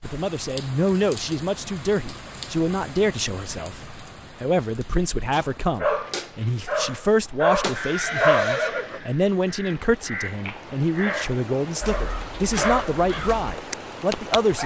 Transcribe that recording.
But the mother said, "No, she is much too dirty. She will not dare to show herself." However, the Prince would have her come, and she first washed her face and hands, and then went in and curtsied to him, and he reached her the golden slipper. "This is not the right bride. Let the other